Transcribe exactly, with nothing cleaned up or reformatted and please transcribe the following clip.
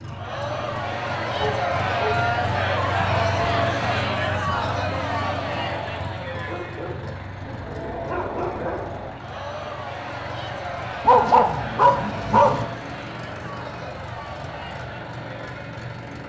(no speech)